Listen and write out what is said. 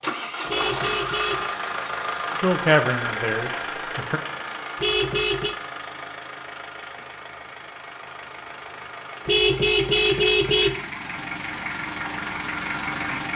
It's a little cavern of theirs.